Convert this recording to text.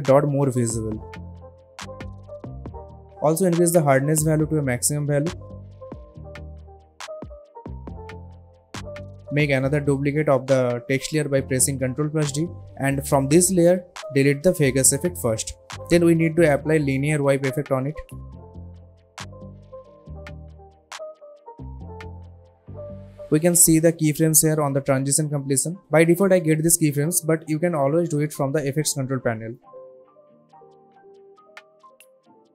dot more visible. Also increase the hardness value to a maximum value. Make another duplicate of the text layer by pressing Ctrl+D, and from this layer delete the Vegas effect first. Then we need to apply linear wipe effect on it. We can see the keyframes here on the transition completion. By default I get these keyframes, but you can always do it from the effects control panel.